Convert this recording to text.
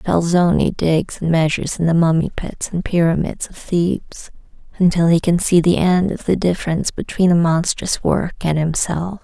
Belzoni digs and measures in the mummy pits and pyramids of Thebes, until he can see the end of the difference between the monstrous work and himself.